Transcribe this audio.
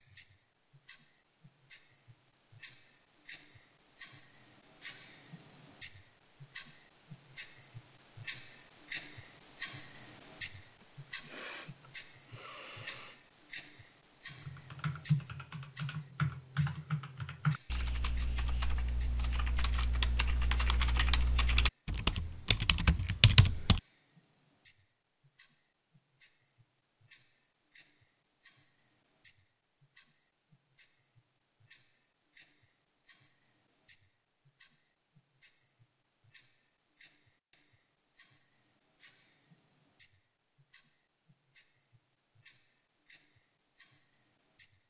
(no speech)